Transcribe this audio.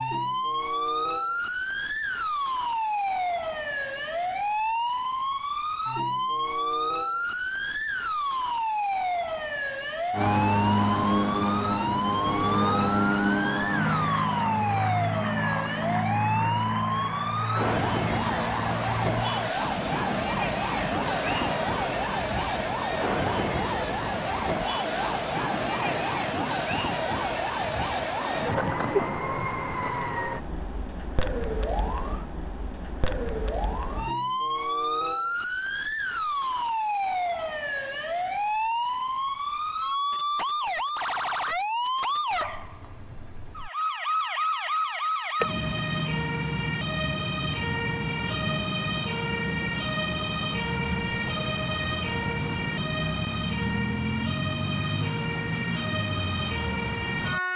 (no speech)